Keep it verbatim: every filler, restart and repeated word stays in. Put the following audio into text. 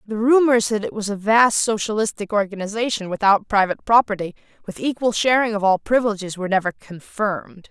The rumor said it was a vast socialistic organization without private property, with equal sharing of all privileges, were never confirmed.